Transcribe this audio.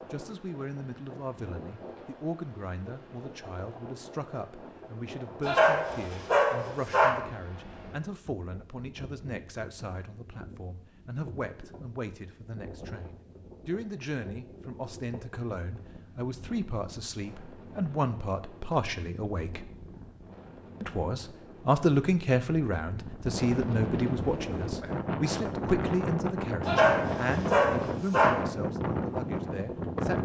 Just as we were in the middle of our villainy, the organ-grinder or the child would have struck up, and we should have burst into tears and rushed from the carriage, and have fallen upon each other's necks outside on the platform, and have wept and waited for the next train. During the journey from Ostend to Cologne, I was 3 parts asleep and 1 part partially awake. It was, after looking carefully round to see that nobody was watching us, we slipped quickly into the carriage and, making room for ourselves among the luggage there, sat